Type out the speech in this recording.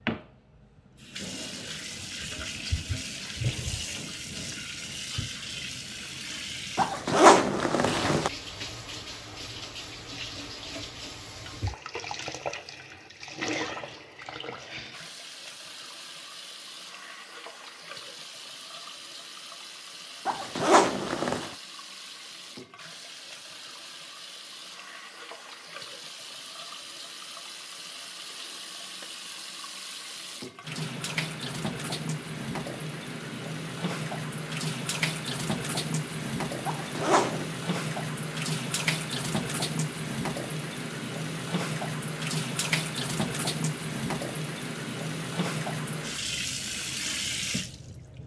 (no speech)